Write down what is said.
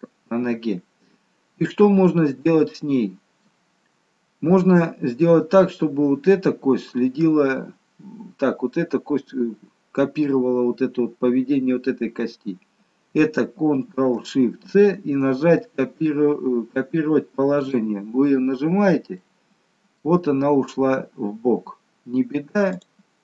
на ноге. И что можно сделать с ней? Можно сделать так, чтобы вот эта кость следила, так, вот эта кость копировала вот это вот поведение вот этой кости. Это Ctrl-Shift-C и нажать копировать положение. Вы ее нажимаете, вот она ушла в бок. Не беда,